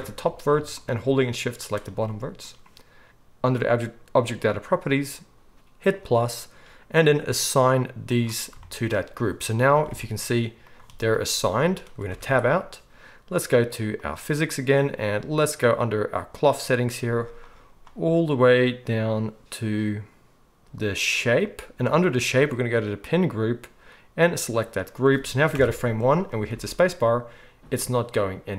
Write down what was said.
the top verts and holding and shift select the bottom verts. Under the object data properties, hit plus, and then assign these to that group. So now if you can see they're assigned, we're going to tab out. Let's go to our physics again, and let's go under our cloth settings here, all the way down to the shape. And under the shape, we're going to go to the pin group and select that group. So now if we go to frame 1 and we hit the spacebar, it's not going in.